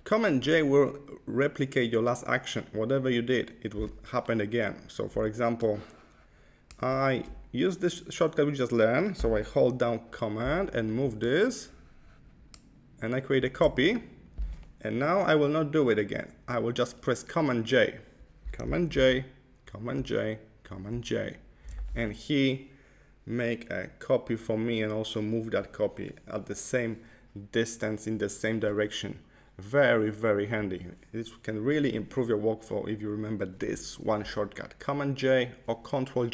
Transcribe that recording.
Command J will replicate your last action. Whatever you did, it will happen again. So for example, I use this shortcut we just learned. So I hold down Command and move this, and I create a copy. And now I will not do it again. I will just press Command J, Command J, Command J, Command J, and he make a copy for me and also move that copy at the same distance in the same direction. Very, very handy. This can really improve your workflow if you remember this one shortcut, Command J or Control J.